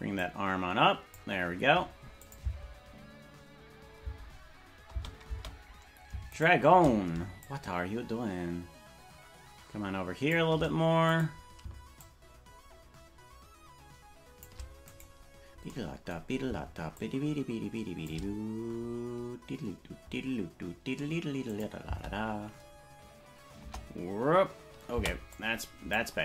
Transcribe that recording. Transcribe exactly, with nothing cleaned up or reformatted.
Bring that arm on up. There we go. Dragon, what are you doing? Come on over here a little bit more. Beedle-da-da, beedle-da-da, beedle-da-da, beedle-da-da. Okay, that's that's bad.